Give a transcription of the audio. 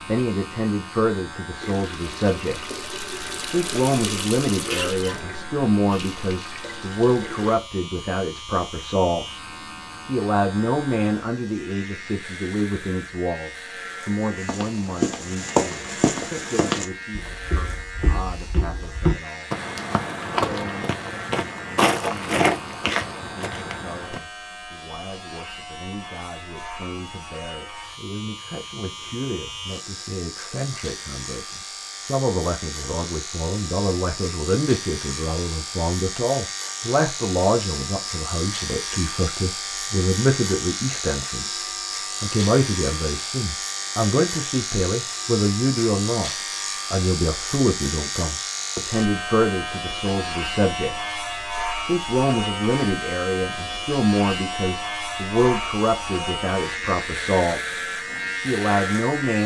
Then he had attended further to the souls of his subjects. Since Rome was a limited area, and still more because the world corrupted without its proper Saul, he allowed no man under the age of 50 to live within its walls for more than 1 month in each year, except those who received the church. The pathos of it all. Wild worship of any god who had claimed to bear it. It was an exceptionally curious, not to say eccentric, handwriting. Some of the letters were oddly formed, other letters were indicated rather than formed at all. The left the lodge and was up to the house about 2:30, were admitted at the east entrance, and came out again very soon. I'm going to see Paley, whether you do or not, and you'll be a fool if you don't come. Attended further to the souls of his subjects. Since Rome was a limited area, and still more because the world corrupted without its proper Saul, he allowed no man